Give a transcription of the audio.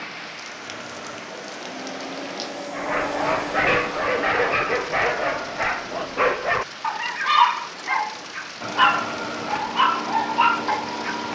(no speech)